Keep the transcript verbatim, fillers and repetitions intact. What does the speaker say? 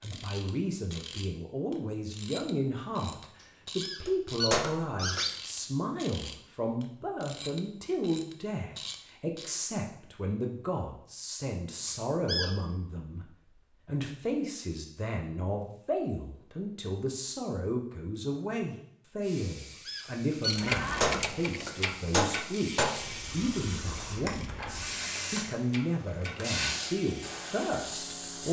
and by reason of being always young in heart, the people of Rye smile from birth until death, except when the gods send sorrow among them, and faces then are veiled until the sorrow goes away. Veil, and if a man taste of those fruits, even but once, he can never again feel thirst